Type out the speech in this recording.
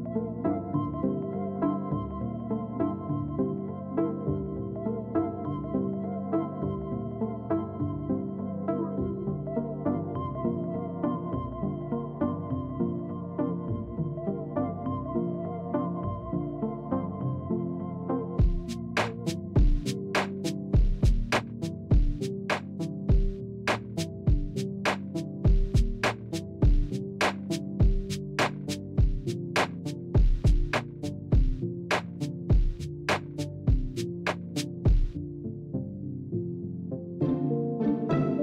(no speech)